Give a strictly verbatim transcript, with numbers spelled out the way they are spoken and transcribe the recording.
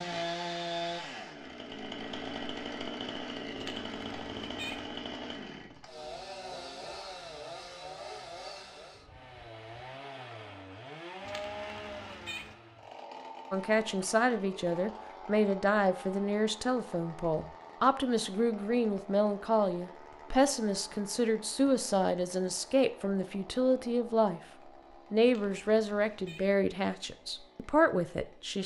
On catching sight of each other, made a dive for the nearest telephone pole. Optimus grew green with melancholia. Pessimist considered suicide as an escape from the futility of life. Neighbors resurrected buried hatchets. "Part with it," she